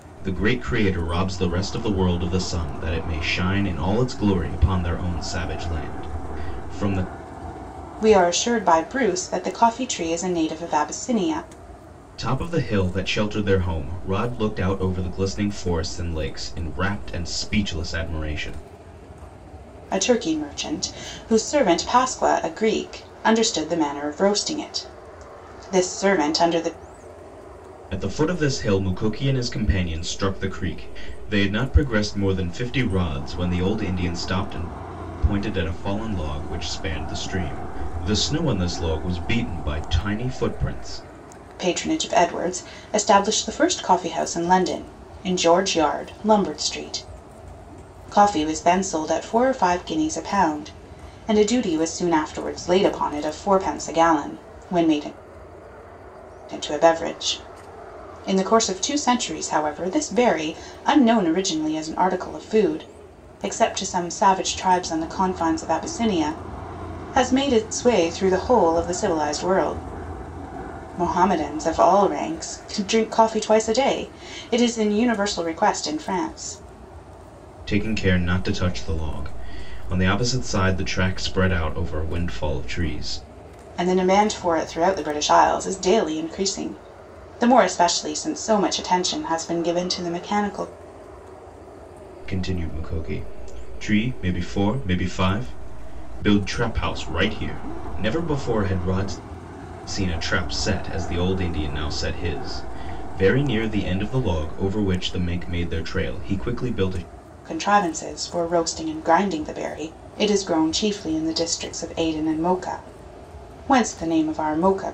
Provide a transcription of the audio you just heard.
The great Creator robs the rest of the world of the sun, that it may shine in all its glory upon their own savage land. We are assured by Bruce that the coffee tree is a native of Abyssinia. Top of the hill that sheltered their home, Rod looked out over the glistening forests and lakes in rapt and speechless admiration. A turkey merchant, whose servant Pasqua, a Greek, understood the manner of roasting it. This servant At the foot of this hill Mukoki and his companions struck the creek. They had not progressed more than 50 rods when the old Indian stopped and pointed at a fallen log which spanned the stream. The snow on this log was beaten by tiny footprints. Patronage of Edwards, established the first coffee house in London, in George Yard, Lombard Street. Coffee was then sold at 4 or 5 guineas a pound, and a duty was soon afterwards laid upon it of 4d. a gallon, when made into a beverage. In the course of 2 centuries, however, this berry, unknown originally as an article of food, except to some savage tribes on the confines of Abyssinia, has made its way through the whole of the civilized world. Mohammedans of all ranks drink coffee twice a day. It is in universal request in France. Taking care not to touch the log. On the opposite side the track spread out over a windfall of trees. And the demand for it throughout the British Isles is daily increasing, the more especially since so much attention has been given to the mechanical. Continued Mukoki. Tree, maybe 4, maybe 5. Build trap house right here. Never before had Rod seen a trap set as the old Indian now set his. Very near the end of the log over which the mink made their trail, he quickly built a contrivances for roasting and grinding the berry. It is grown chiefly in the districts of Aden and Mocha, whence the name of our Mocha